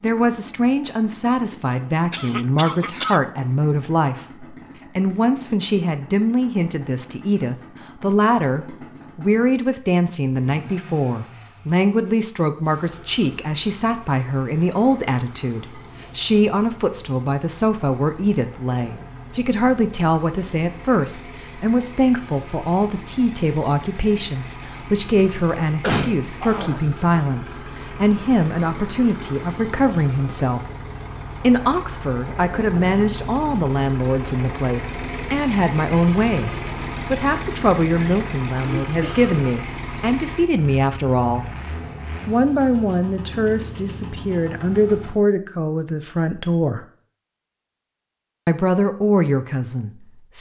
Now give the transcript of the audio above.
There was a strange, unsatisfied vacuum in Margaret's heart and mode of life, and once when she had dimly hinted this to Edith, the latter, wearied with dancing the night before, languidly stroked Margaret's cheek as she sat by her in the old attitude, she on a footstool by the sofa where Edith lay. She could hardly tell what to say at first, and was thankful for all the tea-table occupations, which gave her an excuse for keeping silence, and him an opportunity of recovering himself. In Oxford, I could have managed all the landlords in the place, and had my own way. But half the trouble your Milton landlord has given me, and defeated me after all. One by one, the tourists disappeared under the portico of the front door. My brother or your cousin,